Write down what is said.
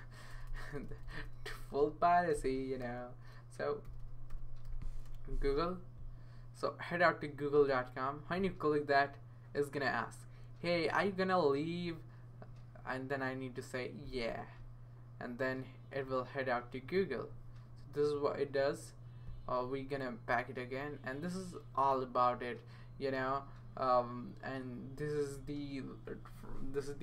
full piracy, you know. So Google, so head out to google.com. When you click that, it's gonna ask, hey, are you gonna leave? And then I need to say yeah, and then it will head out to Google. So this is what it does. We're gonna pack it again, and this is all about it, you know. And this is the